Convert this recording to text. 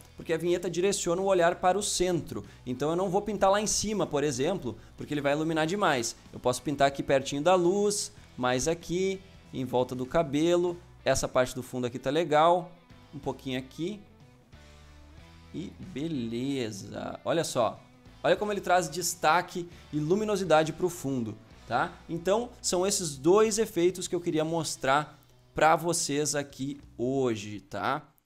porque a vinheta direciona o olhar para o centro. Então eu não vou pintar lá em cima, por exemplo, porque ele vai iluminar demais. Eu posso pintar aqui pertinho da luz, mais aqui, em volta do cabelo. Essa parte do fundo aqui tá legal. Um pouquinho aqui. E beleza. Olha só. Olha como ele traz destaque e luminosidade para o fundo, tá? Então são esses dois efeitos que eu queria mostrar para vocês aqui hoje, tá?